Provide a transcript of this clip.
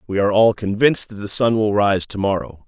We are all convinced that the sun will rise tomorrow.